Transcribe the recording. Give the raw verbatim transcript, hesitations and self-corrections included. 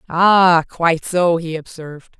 Ah, quite so, he observed.